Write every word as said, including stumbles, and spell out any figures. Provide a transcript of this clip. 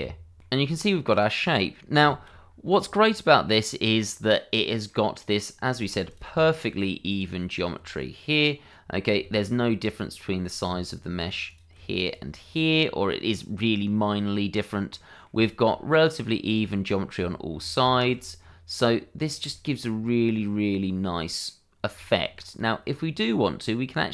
here. And you can see we've got our shape. Now, what's great about this is that it has got this, as we said, perfectly even geometry here. Okay, there's no difference between the size of the mesh here and here, or it is really minorly different. We've got relatively even geometry on all sides, so this just gives a really, really nice effect. Now, if we do want to, we can actually